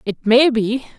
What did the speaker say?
It may be